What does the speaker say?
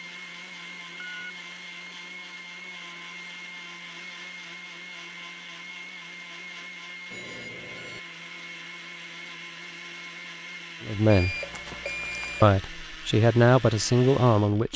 of men. But she had now but a single arm on which